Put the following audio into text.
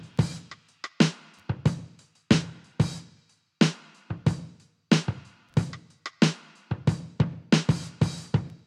(no speech)